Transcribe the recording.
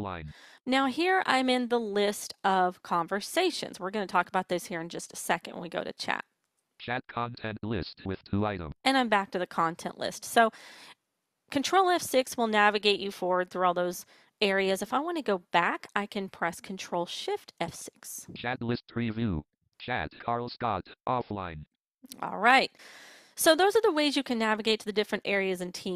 Line. Now here I'm in the list of conversations. We're going to talk about this here in just a second when we go to chat. Chat content list with 2 items. And I'm back to the content list. So Control F6 will navigate you forward through all those areas. If I want to go back, I can press Control Shift F6. Chat list preview. Chat Carl Scott offline. All right. So those are the ways you can navigate to the different areas and teams.